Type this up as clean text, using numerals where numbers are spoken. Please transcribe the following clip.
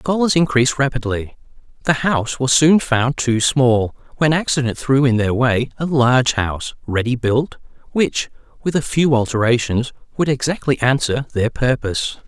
Dollars increased rapidly. The house was soon found too small when accident threw in their way a large house, ready built, which, with a few alterations, would exactly answer their purpose.